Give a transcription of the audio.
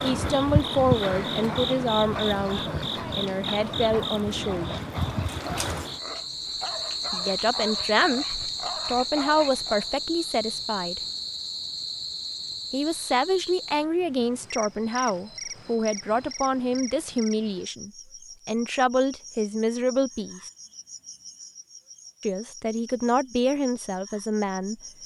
He stumbled forward and put his arm around her, and her head fell on his shoulder. "Get up and tramp." Torpenhow was perfectly satisfied. He was savagely angry against Torpenhow, who had brought upon him this humiliation, and troubled his miserable peace. That he could not bear himself as a man